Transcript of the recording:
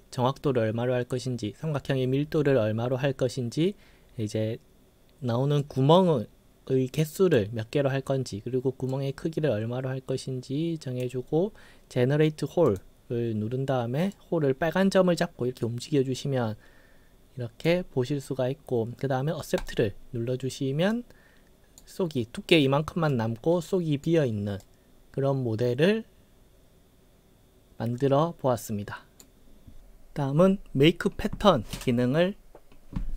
정확도를 얼마로 할 것인지, 삼각형의 밀도를 얼마로 할 것인지, 이제 나오는 구멍의 개수를 몇 개로 할 건지, 그리고 구멍의 크기를 얼마로 할 것인지 정해주고 Generate Hole을 누른 다음에 홀을 빨간 점을 잡고 이렇게 움직여 주시면 이렇게 보실 수가 있고, 그 다음에 Accept를 눌러주시면 속이 두께 이만큼만 남고 속이 비어있는 그런 모델을 만들어 보았습니다. 다음은 Make Pattern 기능을